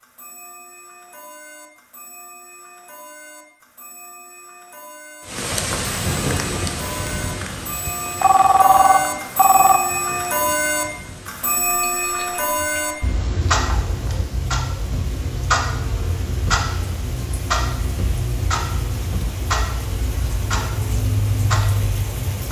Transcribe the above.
(no speech)